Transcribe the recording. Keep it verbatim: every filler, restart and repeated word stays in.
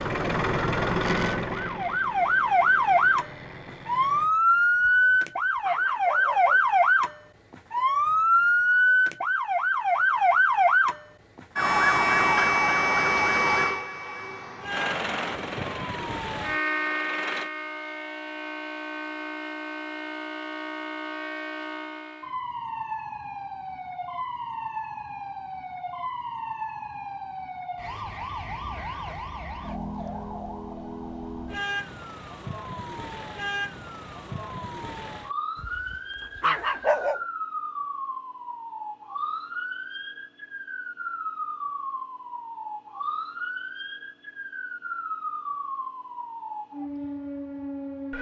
(no speech)